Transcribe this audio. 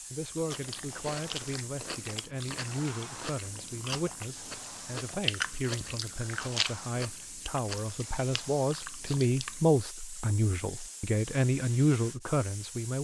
In this work it is required that we investigate any unusual occurrence we may witness, as a face peering from the pinnacle of the high tower of the palace was, to me, most unusual. Any unusual occurrence we may